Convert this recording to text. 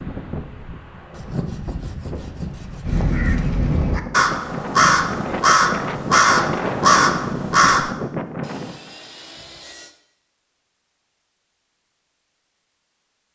(no speech)